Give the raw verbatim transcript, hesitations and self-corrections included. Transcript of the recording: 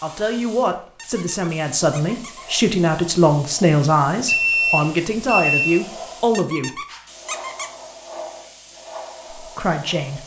"I'll tell you what," said the Psammead suddenly, shooting out its long snail's eyes. "I'm getting tired of you, all of you," cried Jane.